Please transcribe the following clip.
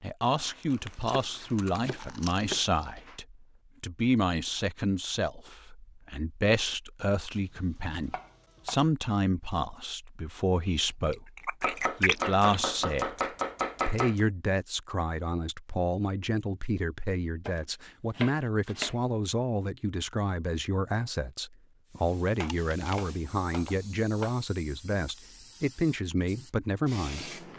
I ask you to pass through life at my side, to be my second self and best earthly companion. Some time passed before he spoke. He at last said, "Pay your debts," cried honest Paul. "My gentle Peter, pay your debts. What matter if it swallows all that you describe as your assets? Already you're an hour behind, yet generosity is best. It pinches me, but never mind.